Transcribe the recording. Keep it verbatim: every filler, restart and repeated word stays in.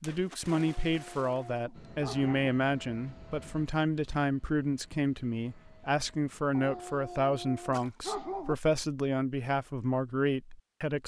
The Duke's money paid for all that, as you may imagine, but from time to time Prudence came to me, asking for a note for a thousand francs, professedly on behalf of Marguerite, had